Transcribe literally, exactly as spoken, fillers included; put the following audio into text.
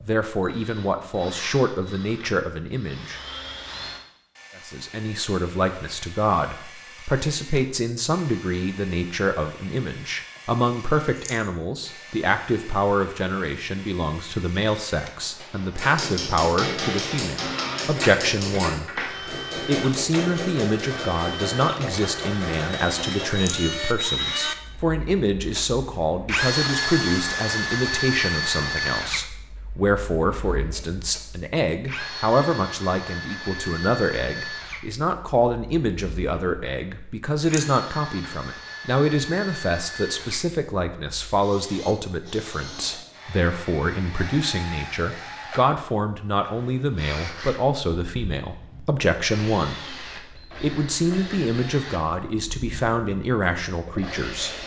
Therefore, even what falls short of the nature of an image, as any sort of likeness to God, participates in some degree the nature of an image. Among perfect animals, the active power of generation belongs to the male sex, and the passive power to the female. Objection one. It would seem that the image of God does not exist in man as to the Trinity of persons. For an image is so called because it is produced as an imitation of something else. Wherefore, for instance, an egg, however much like and equal to another egg, is not called an image of the other egg because it is not copied from it. Now it is manifest that specific likeness follows the ultimate difference. Therefore, in producing nature, God formed not only the male, but also the female. Objection one. It would seem that the image of God is to be found in irrational creatures.